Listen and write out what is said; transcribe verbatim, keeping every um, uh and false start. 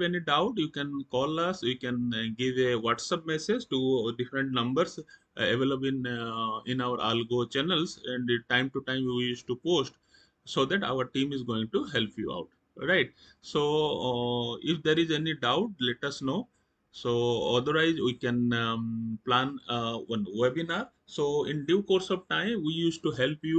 any doubt, you can call us. We can uh, give a WhatsApp message to different numbers uh, available in uh, in our Algo channels, and time to time we used to post, so that our team is going to help you out, right? So uh, if there is any doubt, let us know. So otherwise we can um, plan uh, one webinar. So in due course of time, we used to help you